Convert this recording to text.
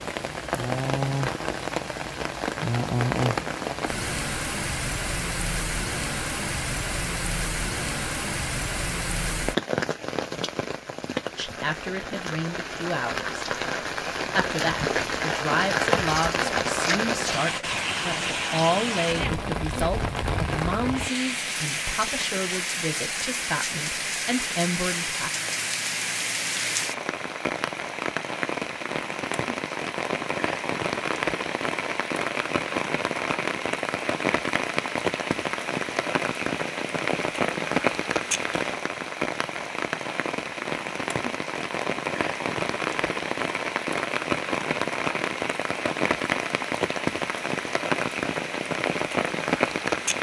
After it had rained a few hours. After that, the drives of logs would soon start, but all lay with the result of Malmsee's and Papa Sherwood's visit to Scotland and Pembrey Castle.